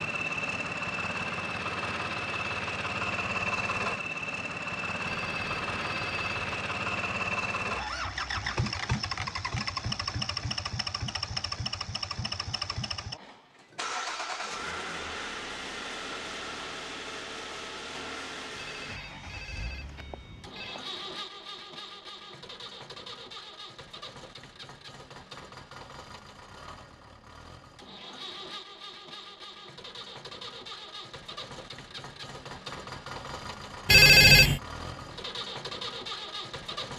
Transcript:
(no speech)